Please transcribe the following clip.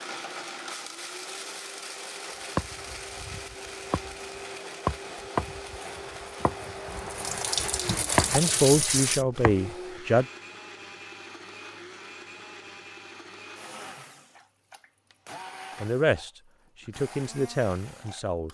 Henceforth you shall be judge. And the rest she took into the town and sold.